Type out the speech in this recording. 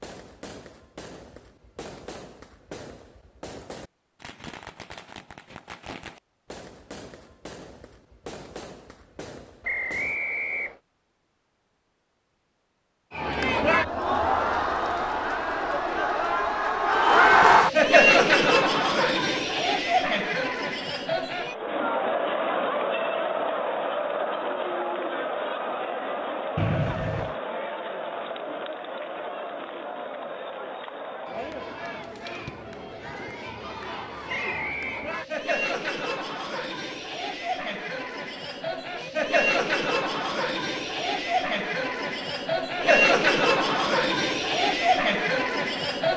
(no speech)